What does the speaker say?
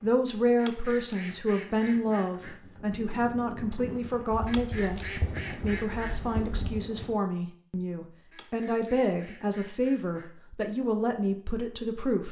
those rare persons who have been in love and who have not completely forgotten it yet may perhaps find excuses for me in you, and I beg, as a favor, that you will let me put it to the proof."